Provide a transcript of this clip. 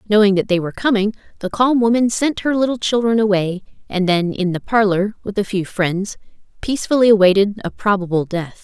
Knowing that they were coming, the calm woman sent her little children away, and then, in the parlor, with a few friends, peacefully awaited a probable death.